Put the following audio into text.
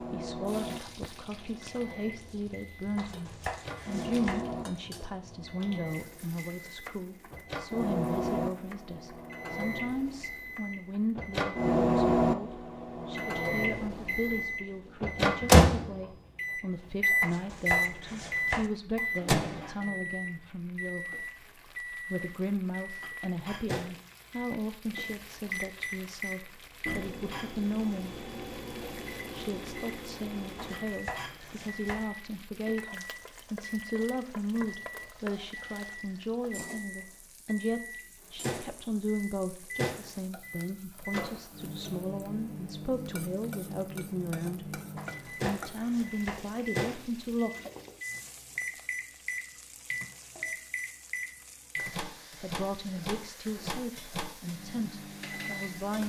He swallowed a cup of coffee so hastily that it burned him, and June, when she passed his window on her way to school, saw him busy over his desk. Sometimes, when the wind blew up the road, she could hear Uncle Billy's wheel creaking just that way. On the 5th night thereafter, he was back there in the tunnel again from New York, with a grim mouth and a happy eye. How often she had said that to herself, that it would happen no more. She had stopped saying it to Harold, because he laughed and forgave her, and seemed to love her mood, whether she cried from joy or anger. And yet, she kept on doing both, just the same. Then he pointed to the smaller one, and spoke to Hill without looking around. And the town had been divided off into lots. Had brought in a big steel safe, and a tent that was buying